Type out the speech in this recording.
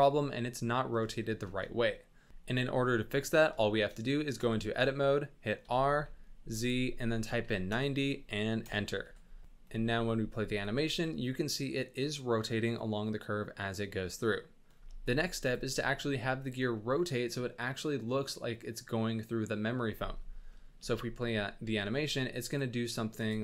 problem and it's not rotated the right way. And in order to fix that, all we have to do is go into edit mode, hit R, Z, and then type in 90 and enter. And now when we play the animation, you can see it is rotating along the curve as it goes through. The next step is to actually have the gear rotate so it actually looks like it's going through the memory foam. So if we play the animation, it's going to do something